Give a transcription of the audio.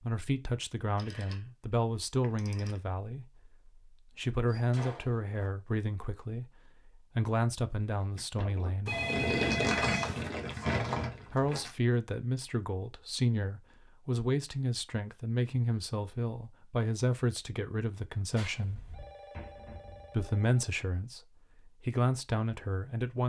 When her feet touched the ground again, the bell was still ringing in the valley. She put her hands up to her hair, breathing quickly, and glanced up and down the stony lane. Charles feared that Mr. Gold, Sr., was wasting his strength and making himself ill by his efforts to get rid of the concession. With immense assurance, he glanced down at her and at once